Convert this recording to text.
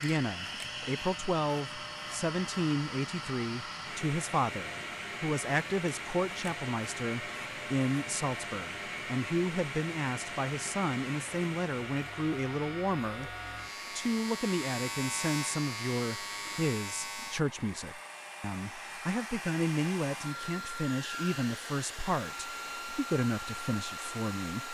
Vienna, April 12, 1783, to his father, who was active as court chapelmeister in Salzburg, and who had been asked by his son in the same letter when it grew a little warmer to look in the attic and send some of his church music. I have begun a minuet and can't finish even the first part. Be good enough to finish it for me.